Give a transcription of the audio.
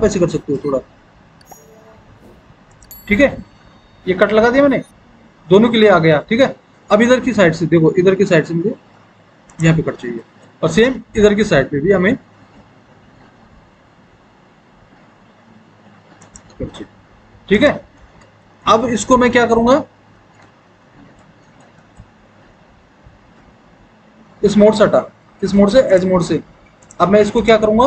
ऐसे कर सकते हो थोड़ा, ठीक है। ये कट लगा दिया मैंने, दोनों के लिए आ गया, ठीक है। अब इधर की साइड से देखो, इधर की साइड से मुझे यहाँ पे कट चाहिए, और सेम इधर की साइड पे भी हमें कट चाहिए, ठीक है। अब इसको मैं क्या करूंगा, इस मोड से हटा, इस मोड से, एज मोड से। अब मैं इसको क्या करूंगा,